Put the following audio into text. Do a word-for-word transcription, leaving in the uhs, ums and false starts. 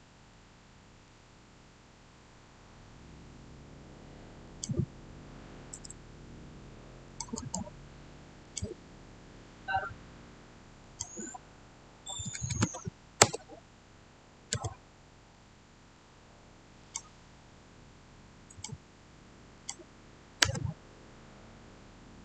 (no speech)